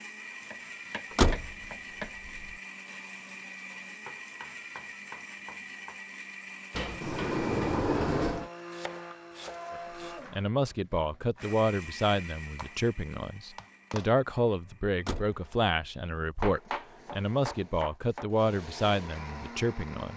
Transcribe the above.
and a musket ball cut the water beside them with a chirping noise. The dark hull of the brig broke a flash and a report, and a musket ball cut the water beside them with a chirping noise.